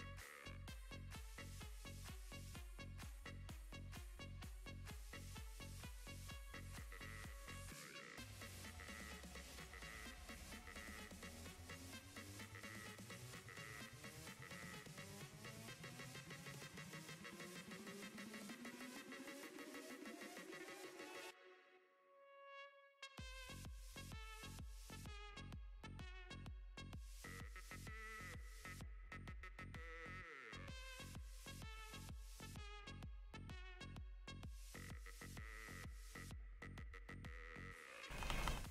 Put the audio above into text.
(no speech)